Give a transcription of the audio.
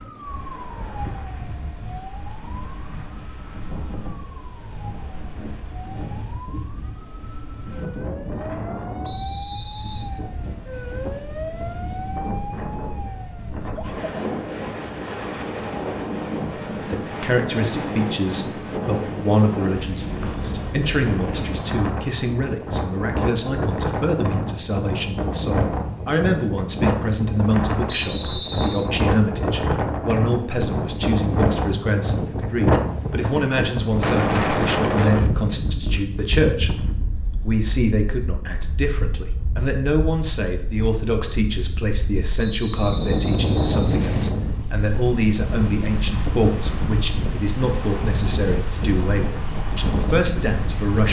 Characteristic features of one of the religions of the past, entering the monasteries too and kissing relics and miraculous icons are further means of salvation for the soul. I remember once being present in the monk's bookshop of the Okchi Hermitage, while an old peasant was choosing books for his grandson who could read. But if one imagines oneself in the position of the men who constitute the church, we see they could not act differently. And let no one say that the orthodox teachers place the essential part of their teaching in something else, and that all these are only ancient forms, which it is not thought necessary to do away with. The first doubts of a Russian